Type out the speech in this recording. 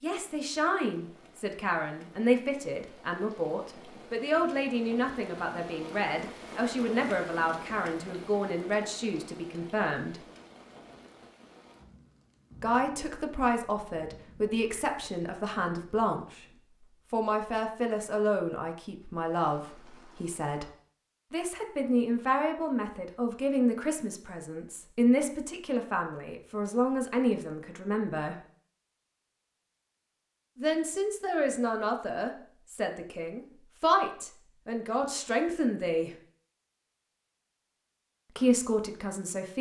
Yes, they shine, said Karen, and they fitted and were bought. But the old lady knew nothing about their being red, else she would never have allowed Karen to have gone in red shoes to be confirmed. Guy took the prize offered, with the exception of the hand of Blanche. For my fair Phyllis alone I keep my love, he said. This had been the invariable method of giving the Christmas presents in this particular family for as long as any of them could remember. Then since there is none other, said the king, fight, and God strengthen thee. He escorted cousin Sophie